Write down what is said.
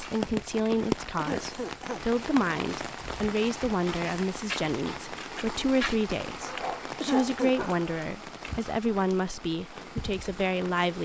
in concealing its cause, filled the mind and raised the wonder of Mrs. Jennings for 2 or 3 days. She was a great wonderer, as everyone must be who takes a very lively